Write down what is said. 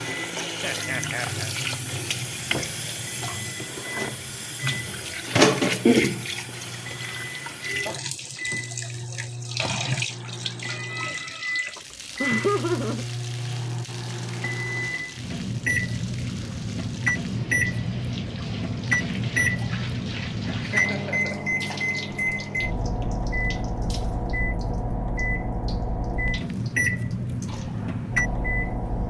(no speech)